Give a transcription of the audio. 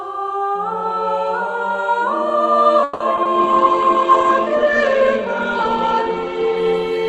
(no speech)